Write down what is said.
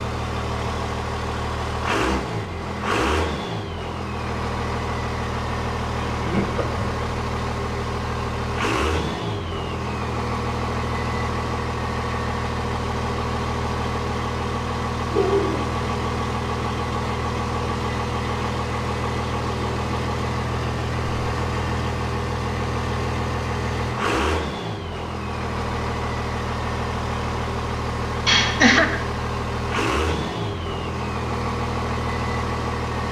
(no speech)